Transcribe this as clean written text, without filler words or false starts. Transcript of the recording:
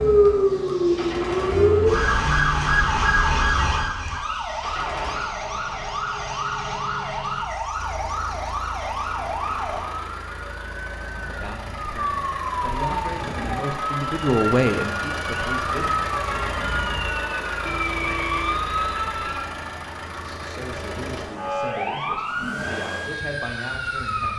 Individual way in each of these visions. So which had by now turned